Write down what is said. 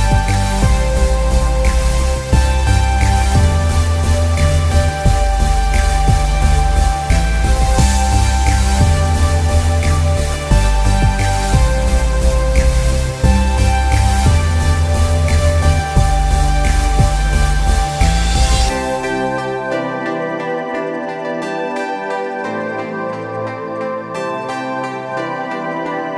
(no speech)